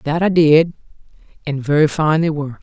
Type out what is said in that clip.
That I did, and very fine they were.